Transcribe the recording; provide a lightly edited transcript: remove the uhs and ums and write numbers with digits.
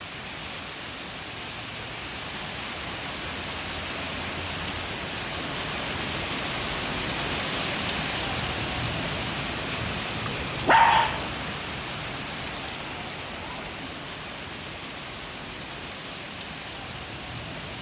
(no speech)